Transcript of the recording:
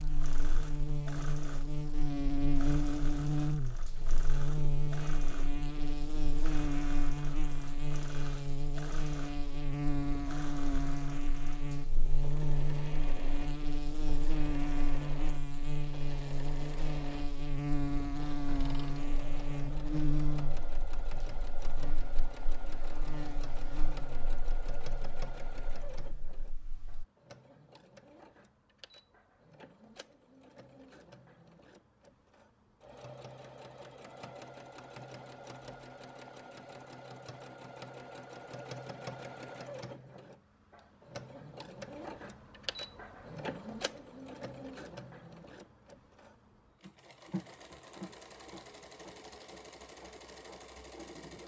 (no speech)